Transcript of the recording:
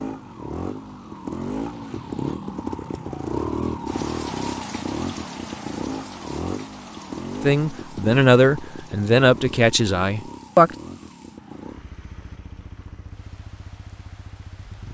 thing, then another, and then up to catch his eye. Fuck.